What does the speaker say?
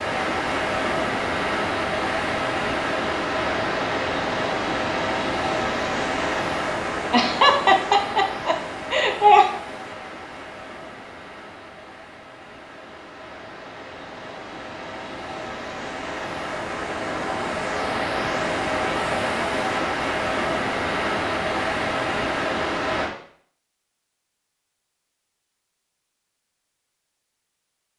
(no speech)